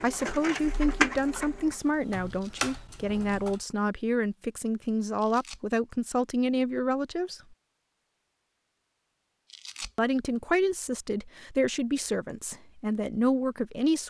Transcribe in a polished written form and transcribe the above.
I suppose you think you've done something smart now, don't you? Getting that old snob here and fixing things all up without consulting any of your relatives? Luddington quite insisted there should be servants, and that no work of any sort